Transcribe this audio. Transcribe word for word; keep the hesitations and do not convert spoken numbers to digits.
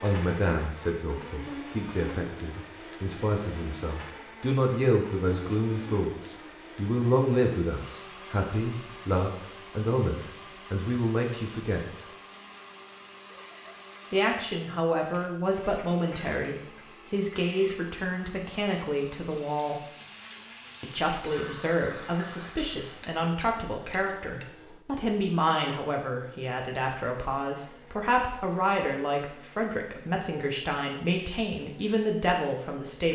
Oh, madame, said Villefort, deeply affected, in spite of himself, do not yield to those gloomy thoughts. You will long live with us, happy, loved, and honoured, and we will make you forget. The action, however, was but momentary. His gaze returned mechanically to the wall. He justly observed of a suspicious and untractable character. Let him be mine, however, he added after a pause. Perhaps a rider like Frederick of Metzengerstein may tame even the devil from the stable.